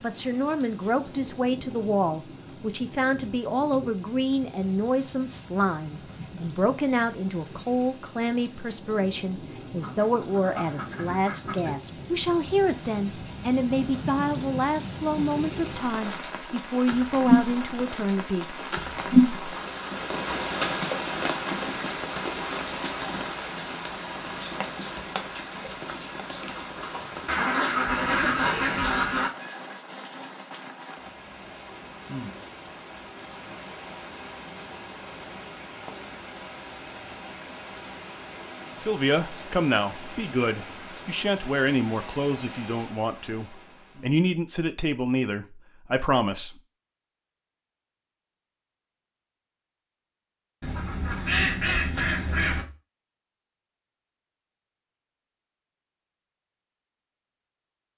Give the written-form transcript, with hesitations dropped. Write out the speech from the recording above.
But Sir Norman groped his way to the wall, which he found to be all over green and noisome slime, and broken out into a cold, clammy perspiration, as though it were at its last gasp. "You shall hear it, then, and it may beguile the last slow moments of time before you go out into eternity." Sylvia, come now, be good. You shan't wear any more clothes if you don't want to. And you needn't sit at table neither. I promise.